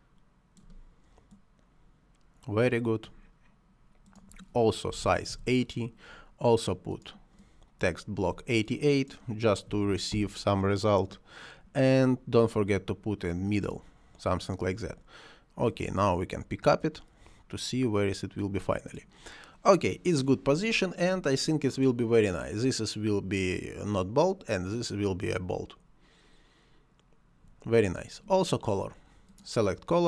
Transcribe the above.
Very good. Also size 80. Also put text block 88 just to receive some result. And don't forget to put in middle, something like that. Okay, now we can pick up it to see where is it will be finally. Okay, it's good position, and I think it will be very nice. This will be not bold, and this will be a bold. Very nice. Also color. Select color.